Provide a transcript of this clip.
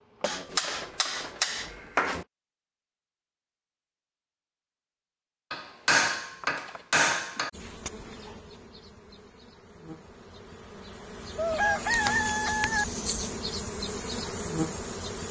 (no speech)